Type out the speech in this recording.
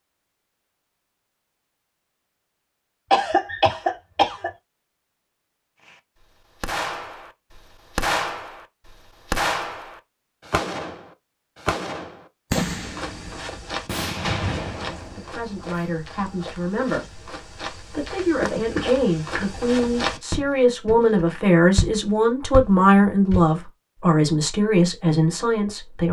Present writer happens to remember. The figure of Aunt Jane, the queenly, serious woman of affairs, is one to admire and love, or as mysterious as in science they